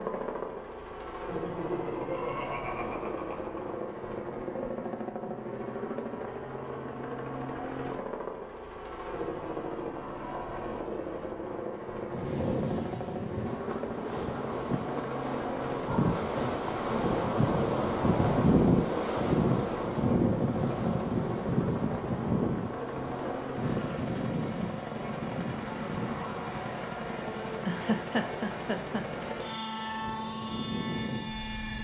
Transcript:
(no speech)